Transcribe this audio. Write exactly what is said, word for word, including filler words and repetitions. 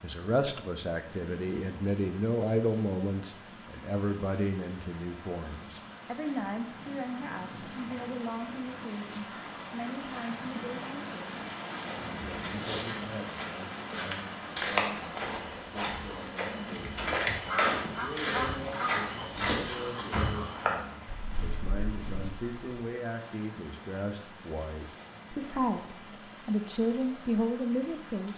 There's a restless activity, admitting no idle moments and ever budding into new forms. Every nod, through and half, revealed a long conversation, many times in the day future. He doesn't have time for any questions until answered. His mind is unceasingly active, his grasp wide. He sighed, and the children behold a little stage